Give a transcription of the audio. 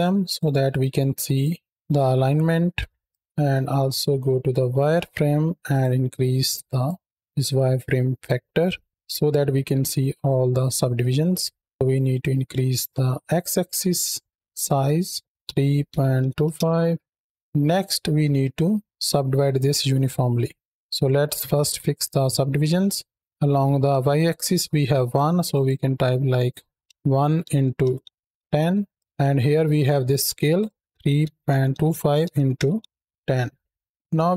them so that we can see the alignment, and also go to the wireframe and increase this wireframe factor so that we can see all the subdivisions. So we need to increase the x-axis size 3.25. Next we need to subdivide this uniformly. So let's first fix the subdivisions. Along the y-axis we have 1, so we can type like 1 into 10, and here we have this scale 3.25 into 10. Now